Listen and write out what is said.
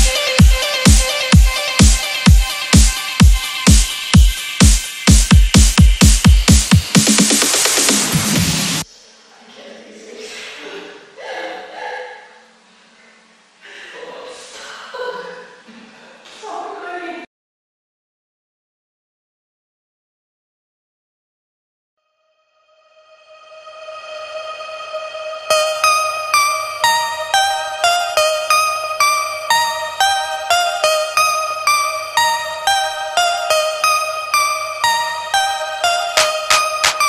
(no speech)